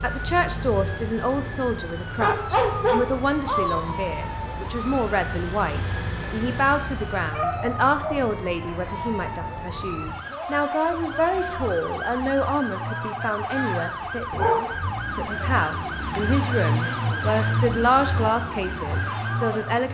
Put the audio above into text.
At the church door stood an old soldier with a crutch, and with a wonderfully long beard, which was more red than white, and he bowed to the ground, and asked the old lady whether he might dust her shoes. Now Guy was very tall, and no armour could be found anywhere to fit him. So at his house, in his room, where stood large glass cases, filled with elegant